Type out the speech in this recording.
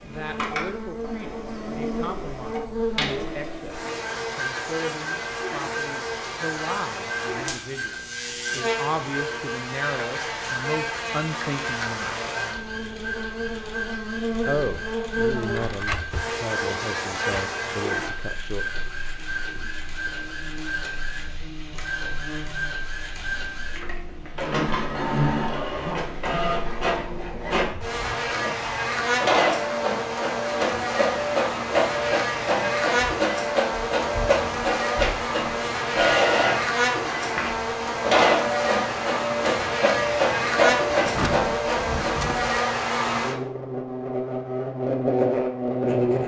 that political creed be compromised in its excess from serving properly the lives of individuals is obvious to the narrowest and most unthinking mind. Oh, really, madam, Cardinal has himself the word to cut short.